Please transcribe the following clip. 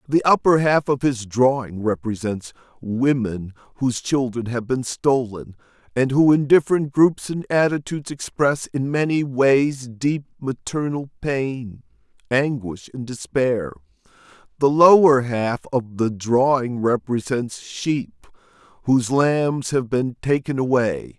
The upper half of his drawing represents women whose children have been stolen, and who in different groups and attitudes express in many ways deep maternal pain, anguish, and despair. The lower half of the drawing represents sheep whose lambs have been taken away,